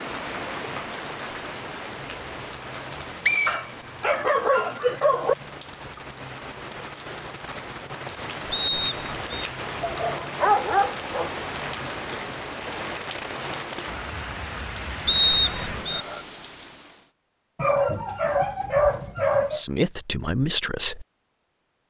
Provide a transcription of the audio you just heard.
Smith to my mistress.